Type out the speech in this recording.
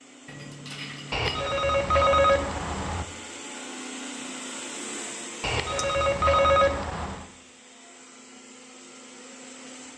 (no speech)